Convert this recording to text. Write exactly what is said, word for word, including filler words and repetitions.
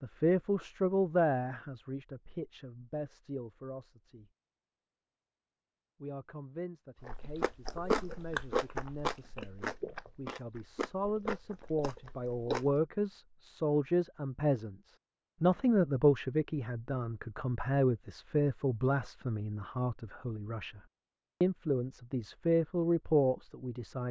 The fearful struggle there has reached a pitch of bestial ferocity. We are convinced that in case decisive measures become necessary, we shall be solidly supported by all workers, soldiers, and peasants. Nothing that the Bolsheviki had done could compare with this fearful blasphemy in the heart of Holy Russia. The influence of these fearful reports that we decided